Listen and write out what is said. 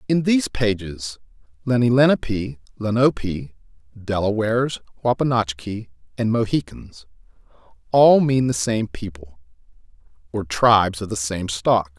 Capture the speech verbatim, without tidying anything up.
In these pages, Lenni Lenape, Lenape, Delawares, Wapanachki, and Mohicans all mean the same people, or tribes of the same stock.